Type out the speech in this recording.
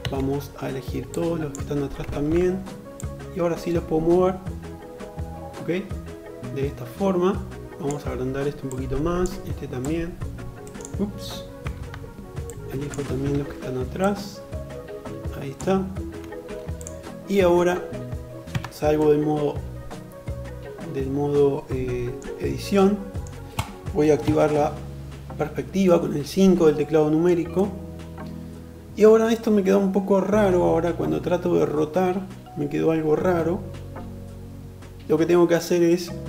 Vamos a elegir todos los que están atrás también. Y ahora sí los puedo mover. Ok. De esta forma. Vamos a agrandar este un poquito más. Este también. Ups. Elijo también los que están atrás. Ahí está. Y ahora salgo del modo edición. Voy a activar la perspectiva con el 5 del teclado numérico. Y ahora esto me queda un poco raro. Ahora cuando trato de rotar me quedó algo raro. Lo que tengo que hacer es